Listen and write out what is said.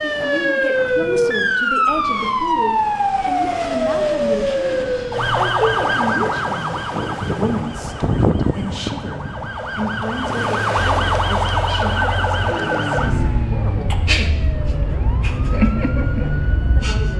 You will get closer to the edge of the pool and let her mount on your shoulder. I think I can reach her. The woman is startled and shivered and runs over the shore as if she has some horrible thing.